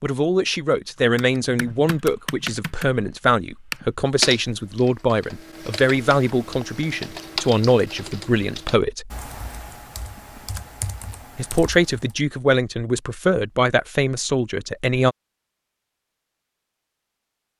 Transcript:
But of all that she wrote, there remains only one book which is of permanent value, her Conversations with Lord Byron, a very valuable contribution to our knowledge of the brilliant poet. His portrait of the Duke of Wellington was preferred by that famous soldier to any other.